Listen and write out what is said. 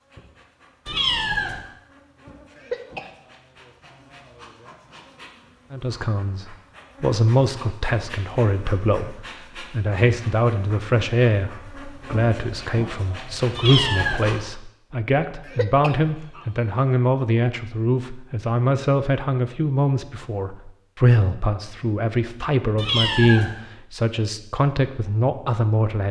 Santos Cons was a most grotesque and horrid tableau, and I hastened out into the fresh air, glad to escape from so gruesome a place. I gagged and bound him, and then hung him over the edge of the roof as I myself had hung a few moments before. Thrill passed through every fibre of my being, such as contact with no other mortal